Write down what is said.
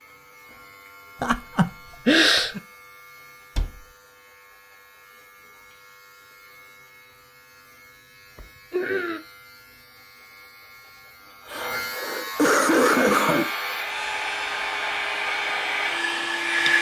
(no speech)